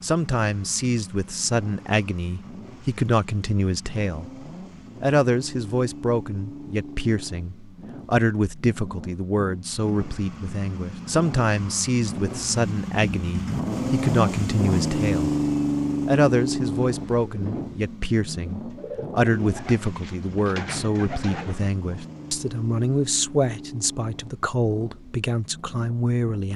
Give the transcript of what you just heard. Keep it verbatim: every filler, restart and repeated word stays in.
Sometimes, seized with sudden agony, he could not continue his tale. At others, his voice broken, yet piercing, uttered with difficulty the words so replete with anguish. Sometimes, seized with sudden agony, he could not continue his tale. At others, his voice broken, yet piercing, uttered with difficulty the words so replete with anguish. That I'm running with sweat in spite of the cold began to climb wearily